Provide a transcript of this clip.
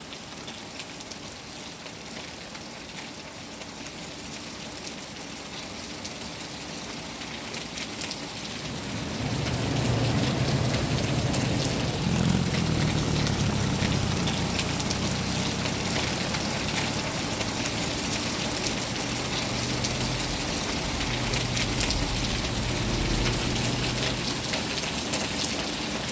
(no speech)